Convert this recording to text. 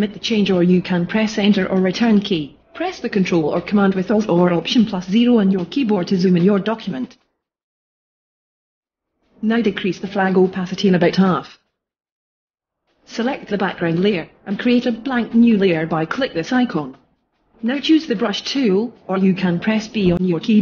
Submit the change, or you can press Enter or Return key. Press the Control or Command with Alt or Option +0 on your keyboard to zoom in your document. Now decrease the flag opacity in about half. Select the background layer and create a blank new layer by click this icon. Now choose the Brush tool, or you can press B on your keyboard.